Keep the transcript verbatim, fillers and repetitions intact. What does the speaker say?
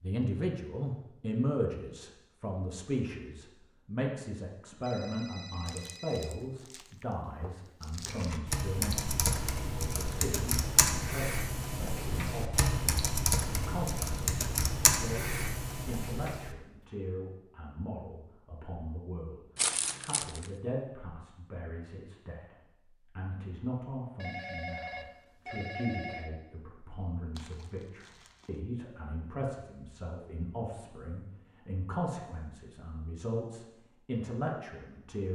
The individual emerges from the species, makes his experiment and either fails, dies, and comes to an end. Intellectual, material, and moral upon the world. Happily the dead past buries its dead, and it is not our function now to adjudicate the preponderance of victory, and impresses himself in offspring, in consequences and results, intellectual, material,